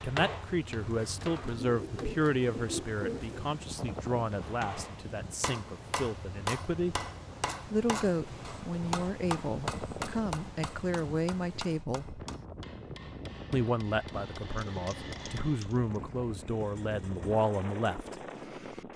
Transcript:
Can that creature who has still preserved the purity of her spirit be consciously drawn at last into that sink of filth and iniquity? Little goat, when you are able, come and clear away my table. Only one let by the Capernaumov, to whose room a closed door led in the wall on the left.